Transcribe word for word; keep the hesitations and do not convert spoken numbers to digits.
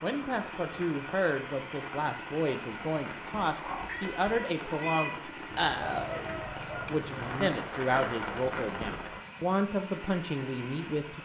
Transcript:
When Passepartout heard what this last voyage was going to cost, he uttered a prolonged "oh," which extended throughout his vocal gamut. Want of the punching we meet with to